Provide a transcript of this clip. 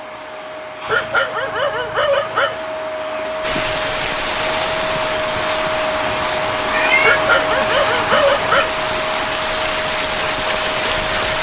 (no speech)